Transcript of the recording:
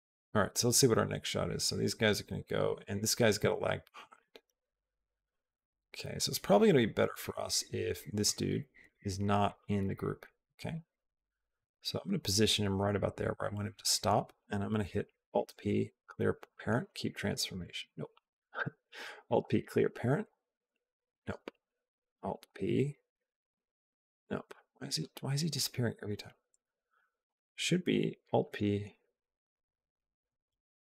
All right, so let's see what our next shot is. So these guys are going to go, and this guy's got a lag behind. Okay, so it's probably going to be better for us if this dude is not in the group. Okay, so I'm going to position him right about there where I want him to stop, and I'm going to hit Alt-P, clear parent, keep transformation. Nope. Alt-P, clear parent. Nope. Alt-P. Nope. Why is he disappearing every time? Should be Alt-P.